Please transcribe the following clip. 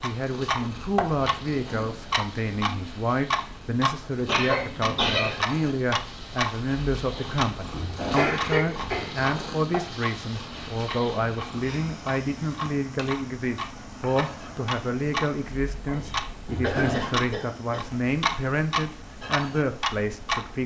He had with him 2 large vehicles containing his wife, the necessary theatrical paraphernalia, and the members of the company, countersigned, and for this reason, although I was living, I did not legally exist, for, to have a legal existence, it is necessary that one's name, parentage, and birthplace should figure